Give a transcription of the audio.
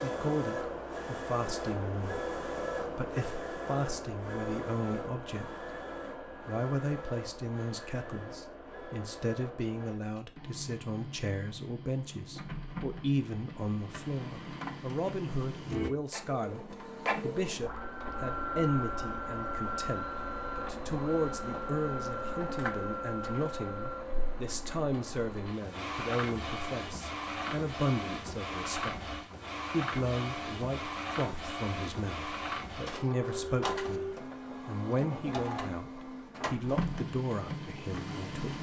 We called it the fasting room. But if fasting were the only object, why were they placed in those kettles, instead of being allowed to sit on chairs or benches, or even on the floor? For Robin Hood and Will Scarlet, the bishop had enmity and contempt, but towards the Earls of Huntingdon and Nottingham this time-serving man could only profess an abundance of respect. He'd blow white froth from his mouth, but he never spoke to me, and when he went out, he locked the door after him and took